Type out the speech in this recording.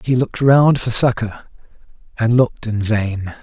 He looked round for succour, and looked in vain.